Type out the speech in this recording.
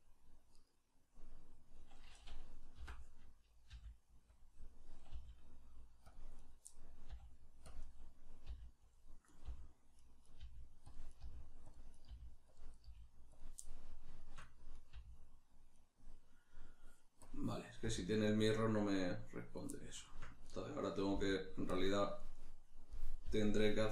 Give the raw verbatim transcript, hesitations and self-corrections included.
Vale, es que si tiene el mirror no me responde eso. Entonces ahora tengo que, en realidad, tendré que hacer